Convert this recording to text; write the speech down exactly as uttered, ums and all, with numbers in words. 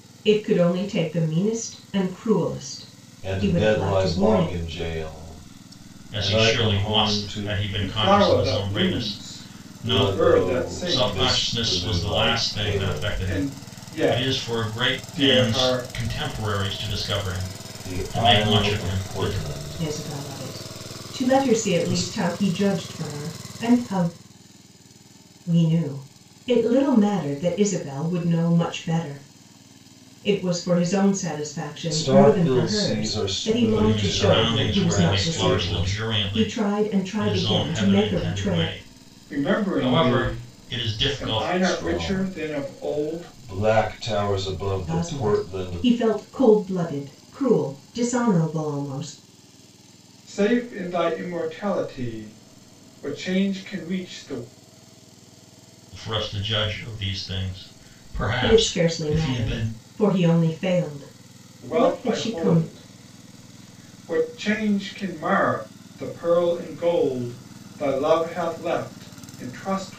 It could only take the meanest and cruelest. And he dead lies long in jail. As he surely must, had he been conscious of his own greatness. No, self-consciousness was the last thing that affected him. It is for great man's contemporaries to discover him, to make much of him. Isabel nodded. To let her see at least how he judged for her, and how we knew. It little mattered that Isabel would know much better. It was for his own satisfaction, more than for hers, that he longed to show that he was not resourceful. He tried and tried again to make her betray. However, it is difficult. Am I not richer than of old? Black towers above the Portland. He felt cold-blooded, cruel, dishonorable almost. Safe in thy immortality, what change can reach the... For us to judge of these things, perhaps, it scarcely if he had been... for he only failed. Well, what had she come? What change can mar the pearl and gold thy love hath left in trust